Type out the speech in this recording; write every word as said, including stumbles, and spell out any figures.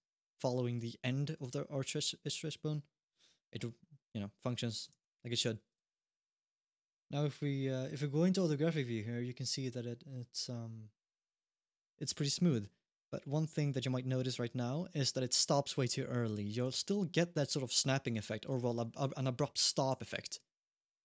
following the end of the Arch-Istress boon, it, you know, functions like it should. Now, if we uh, if we go into the graphic view here, you can see that it it's um it's pretty smooth. But one thing that you might notice right now is that it stops way too early. You'll still get that sort of snapping effect, or well, a, a, an abrupt stop effect.